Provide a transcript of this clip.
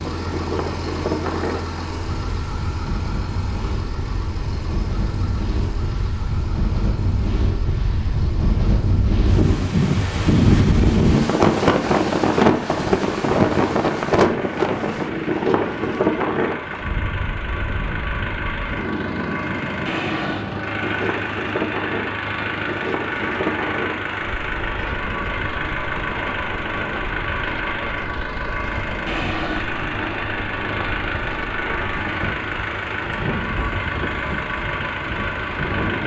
(no speech)